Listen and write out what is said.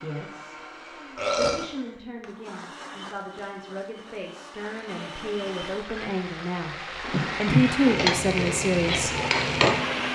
Yes? The fisherman turned again and saw the giant's rugged face, stern and pale with open anger now. And he too grew suddenly serious.